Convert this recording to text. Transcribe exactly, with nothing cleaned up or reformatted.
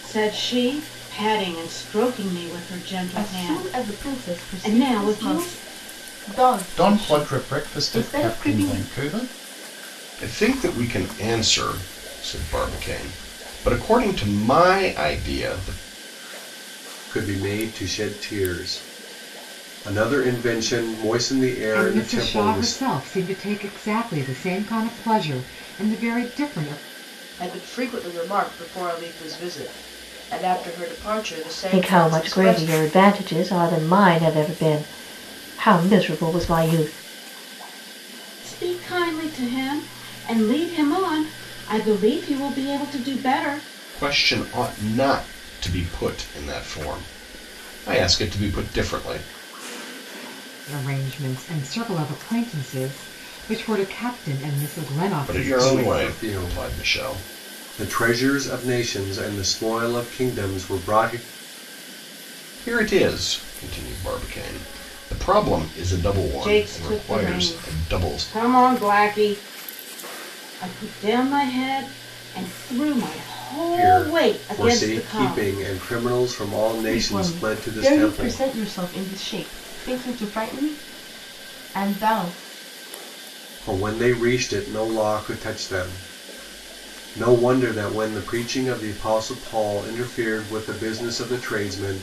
said she, patting and stroking me with her gentle as hand. As soon as the princess perceived and now with you, Don, Don Quadra breakfasted Captain Vancouver. I think that we can answer, said Barbicane. But according to my idea, the could be made to shed tears. Another invention moistened the air in the temple. And Missus Shaw herself seemed to take exactly the same kind of pleasure in the very different. Had been frequently remarked before Aletha's visit, and after her departure the same. Think how much greater your advantages are than mine have ever been. How miserable was my youth. Speak kindly to him, and lead him on. I believe he will be able to do better. Question ought not to be put in that form. I ask it to be put differently. Arrangements and circle of acquaintances, which were to Captain and Missus Lennox. Put it your own way, replied Michel. The treasures of nations and the spoil of kingdoms were brought here. Here it is, continued Barbicane. The problem is a double one. Jakes and requires a doubles. Come on, Blackie. I put down my head and threw my whole Here, weight against see, the column. Keeping and criminals from all nations fled to this temple. There you present yourself in this shape, thinking to frighten me? And thou? For when they reached it, no law could touch them. No wonder that when the preaching of the Apostle Paul interfered with the business of the tradesmen,